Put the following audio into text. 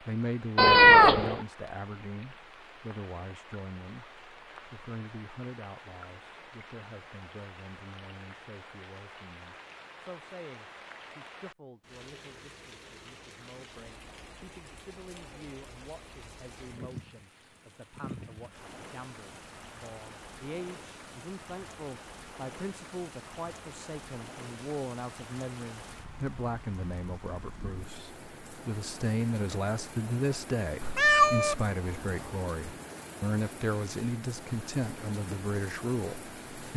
They made the way across the mountains to Aberdeen, where their wives joined them, referring to be hunted outlaws with their husbands drove them to remaining safety away from them. So saying, he shuffled to a little distance with Mrs. Mowbray, keeping Sybil's view and watching every motion as the panther watches the gambler born. The age is unthankful. My principles are quite forsaken and worn out of memory. It blackened the name of Robert Bruce, with a stain that has lasted to this day, in spite of his great glory. Or if there was any discontent under the British rule,